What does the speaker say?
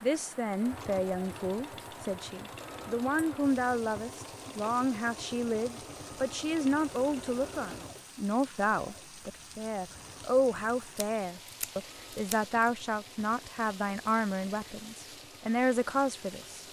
"This then, fair young fool," said she, "the one whom thou lovest, long hath she lived, but she is not old to look on, nor foul, but fair. Oh, how fair is that thou shalt not have thine armour and weapons, and there is a cause for this.